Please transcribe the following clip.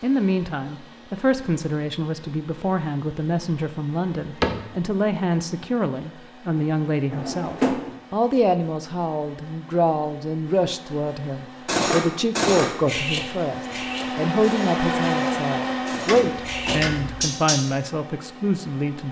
In the meantime, the first consideration was to be beforehand with the messenger from London, and to lay hands securely on the young lady herself. All the animals howled and growled and rushed toward her, but the chief wolf got to him first, and holding up his hand said, "Wait!" and confined myself exclusively to